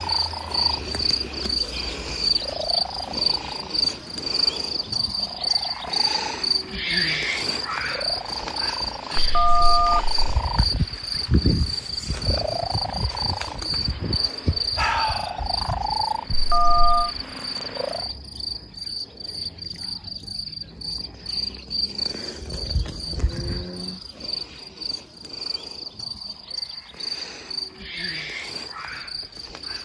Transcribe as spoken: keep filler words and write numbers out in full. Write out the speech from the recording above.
(no speech)